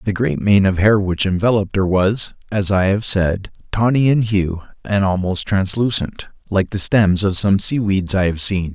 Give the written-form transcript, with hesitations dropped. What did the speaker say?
The great mane of hair which enveloped her was, as I have said, tawny in hue and almost translucent, like the stems of some seaweeds I have seen.